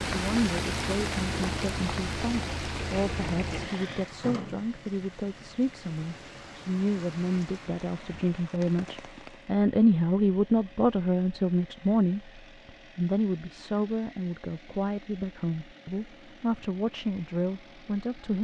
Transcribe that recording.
wonder if Dayton had gotten into a fight, or perhaps he would get so drunk that he would go to sleep somewhere. She knew that men did that after drinking very much, and anyhow he would not bother her until next morning, and then he would be sober and would go quietly back home. After watching a drill, went up to him